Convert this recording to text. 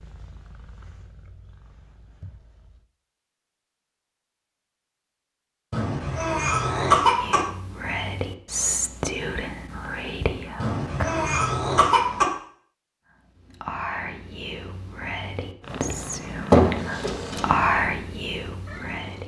Ready, Student Radio. Are you ready? Soon. Are you ready?